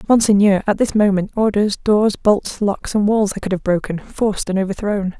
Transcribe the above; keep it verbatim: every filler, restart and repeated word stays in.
Monseigneur, at this moment, orders, doors, bolts, locks and walls I could have broken, forced and overthrown.